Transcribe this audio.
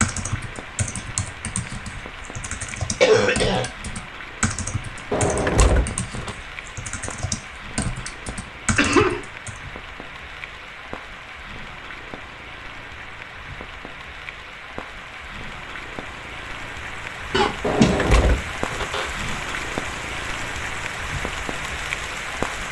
(no speech)